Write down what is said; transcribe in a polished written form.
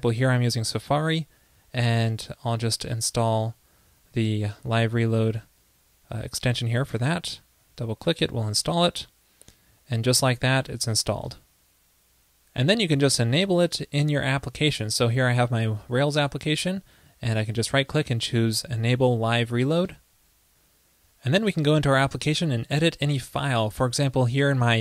Well, here I'm using Safari, and I'll just install the Live Reload extension here for that. Double-click it, we'll install it, and just like that, it's installed. And then you can just enable it in your application. So here I have my Rails application, and I can just right-click and choose Enable Live Reload. And then we can go into our application and edit any file. For example, here in my